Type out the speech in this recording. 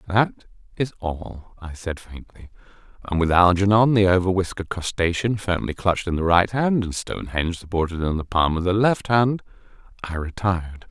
"That is all," I said faintly, and with Algernon, the over-whisker crustacean, firmly clutched in the right hand, and Stonehenge supported in the palm of the left hand, I retired.